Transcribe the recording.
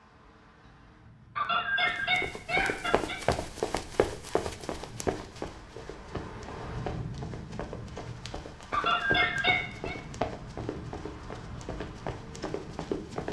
(no speech)